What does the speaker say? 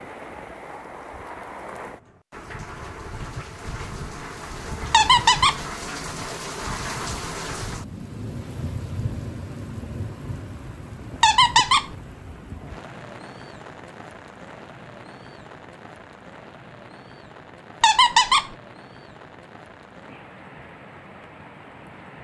(no speech)